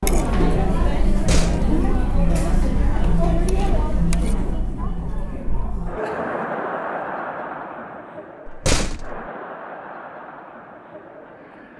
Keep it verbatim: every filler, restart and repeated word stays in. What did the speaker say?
(no speech)